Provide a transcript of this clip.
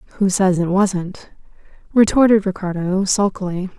Who says it wasn't? Retorted Ricardo sulkily.